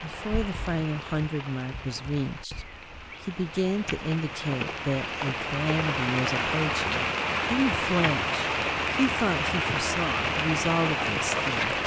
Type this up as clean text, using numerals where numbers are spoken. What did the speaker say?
Before the final 100 mark was reached, he began to indicate that a calamity was approaching. In a flash, he thought he foresaw the result of this thing.